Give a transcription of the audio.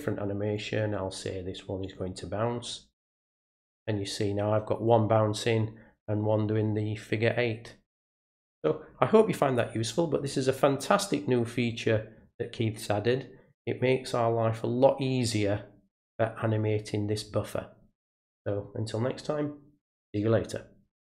different animation. I'll say this one is going to bounce, and you see now I've got one bouncing and one doing the figure 8. So I hope you find that useful, but this is a fantastic new feature that Keith's added. It makes our life a lot easier for animating this buffer. So until next time, see you later.